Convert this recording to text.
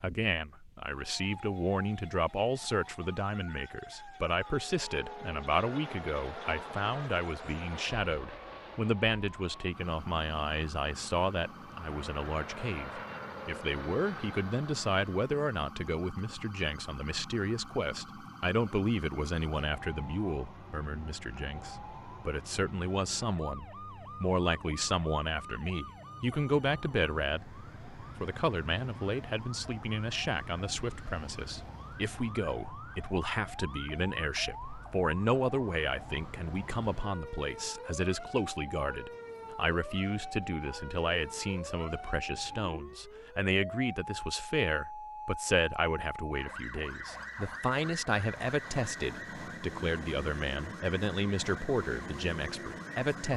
Again, I received a warning to drop all search for the diamond makers, but I persisted, and about a week ago, I found I was being shadowed. When the bandage was taken off my eyes, I saw that I was in a large cave. If they were, he could then decide whether or not to go with Mr. Jenks on the mysterious quest. "I don't believe it was anyone after the mule," murmured Mr. Jenks, "but it certainly was someone. More likely someone after me. You can go back to bed, Rad." For the colored man of late had been sleeping in a shack on the Swift premises. "If we go, it will have to be in an airship, for in no other way, I think, can we come upon the place, as it is closely guarded." I refused to do this until I had seen some of the precious stones, and they agreed that this was fair, but said I would have to wait a few days. "The finest I have ever tested," declared the other man, evidently Mr. Porter, the gem expert. "Ever tested.